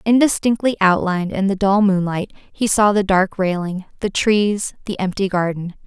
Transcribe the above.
Indistinctly outlined in the dull moonlight, he saw the dark railing, the trees, the empty garden.